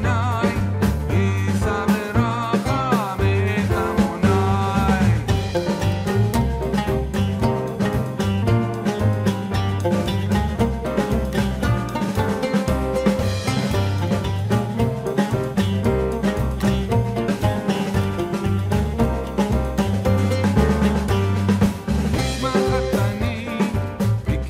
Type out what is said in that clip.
(no speech)